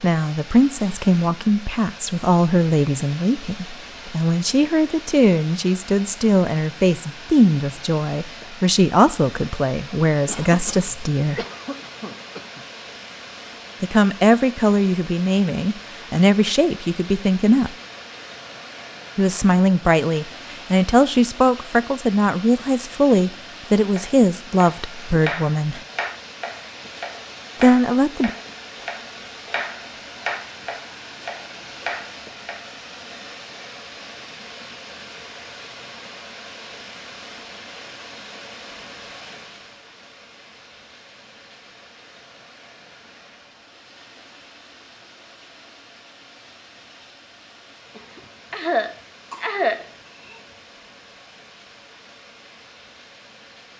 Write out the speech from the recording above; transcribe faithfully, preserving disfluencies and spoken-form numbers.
Now the princess came walking past with all her ladies in waiting, and when she heard the tune she stood still and her face beamed with joy, for she also could play Where's Augustus Dear. They come every color you could be naming, and every shape you could be thinking up. He was smiling brightly, and until she spoke, Freckles had not realized fully that it was his loved bird woman. Then let the